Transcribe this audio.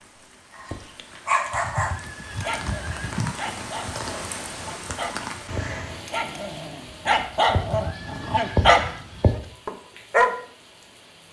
(no speech)